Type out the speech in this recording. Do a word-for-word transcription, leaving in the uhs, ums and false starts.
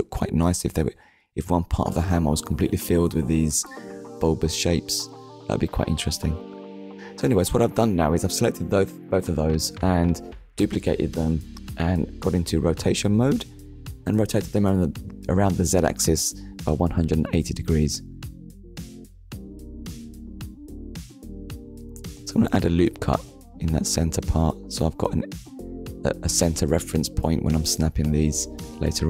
look quite nicely if they were, if one part of the hammer was completely filled with these bulbous shapes. That'd be quite interesting. So anyways, what I've done now is I've selected both, both of those and duplicated them and got into rotation mode and rotated them around the, around the Z-axis by one hundred eighty degrees. So I'm going to add a loop cut in that center part, so I've got an, a, a center reference point when I'm snapping these later